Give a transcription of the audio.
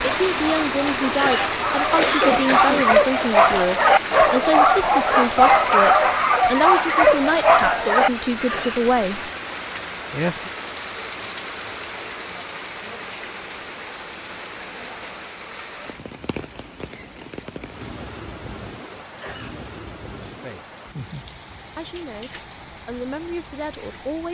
It is the young woman who died had opted for being buried in something of yours, and so the sisters came to ask for it, and that was this little nightcap that wasn't too good to give away. Yes. As you know, and the memory of the dead will always